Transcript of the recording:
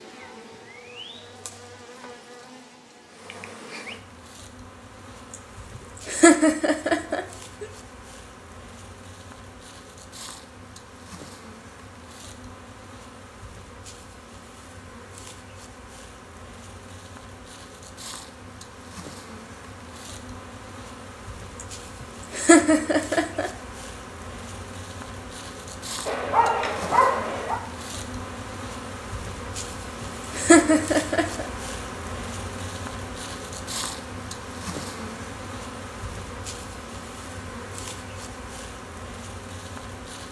(no speech)